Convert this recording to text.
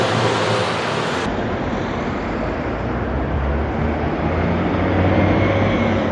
(no speech)